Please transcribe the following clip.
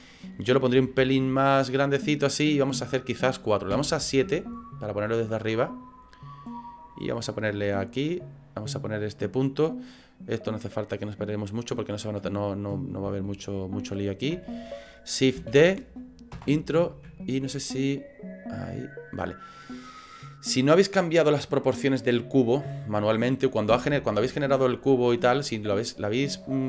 Yo lo pondría un pelín más grandecito así y vamos a hacer quizás 4. Le damos a 7 para ponerlo desde arriba. Y vamos a ponerle aquí. Vamos a poner este punto. Esto no hace falta que nos perdemos mucho porque no se va a notar, no va a haber mucho lío aquí. Shift D, intro. Y no sé si... ahí, vale. Si no habéis cambiado las proporciones del cubo manualmente, cuando habéis generado el cubo y tal, si lo habéis